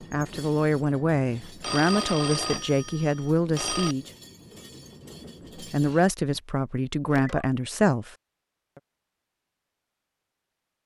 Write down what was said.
After the lawyer went away, Grandma told us that Jakey had willed us each and the rest of his property to Grandpa and herself.